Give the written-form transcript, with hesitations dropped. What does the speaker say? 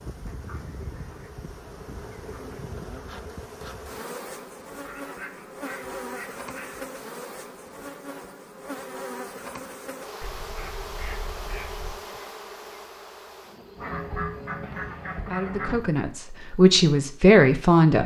Out of the coconuts, which he was very fond of.